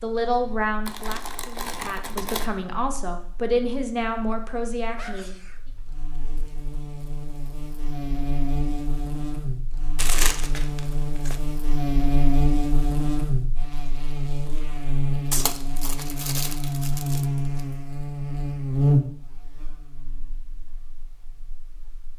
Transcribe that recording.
The little, round, black cat was becoming also, but in his now more prosaic mood.